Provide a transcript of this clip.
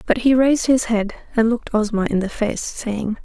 But he raised his head and looked Ozma in the face, saying,